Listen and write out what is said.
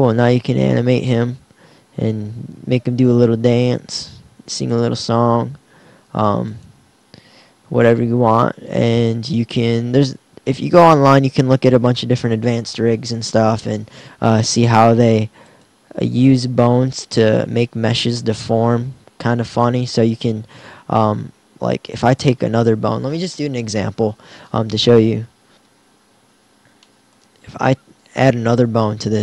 Well, now you can animate him and make him do a little dance, sing a little song, whatever you want. And you can, if you go online, you can look at a bunch of different advanced rigs and stuff and see how they use bones to make meshes deform kind of funny. So you can like if I take another bone, let me just do an example to show you. If I add another bone to this